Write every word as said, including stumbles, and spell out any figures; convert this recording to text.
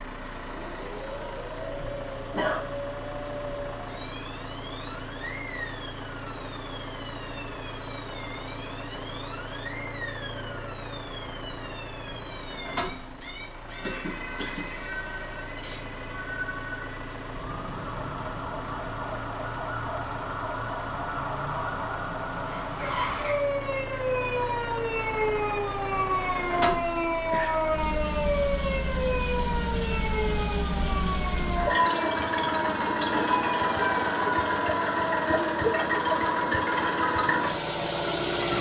(no speech)